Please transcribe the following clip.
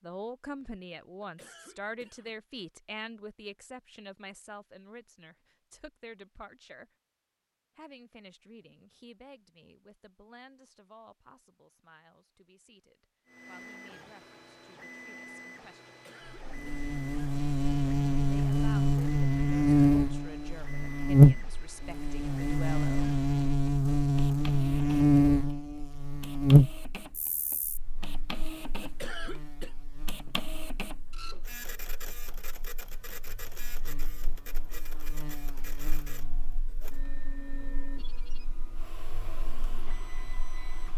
The whole company at once started to their feet, and, with the exception of myself and Ritzner, took their departure. Having finished reading, he begged me, with the blandest of all possible smiles, to be seated, while he made reference to the treatise in question. They allowed ultra-German opinions respecting the duello.